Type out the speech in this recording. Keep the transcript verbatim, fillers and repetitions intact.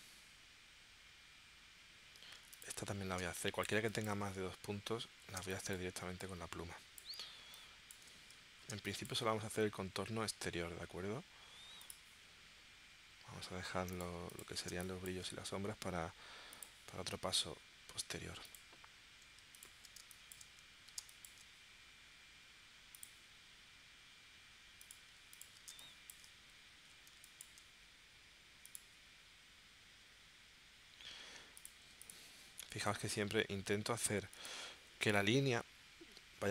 Esta también la voy a hacer. Cualquiera que tenga más de dos puntos, las voy a hacer directamente con la pluma. En principio solo vamos a hacer el contorno exterior, ¿de acuerdo? Vamos a dejar lo, lo que serían los brillos y las sombras para, para otro paso posterior. Fijaos que siempre intento hacer que la línea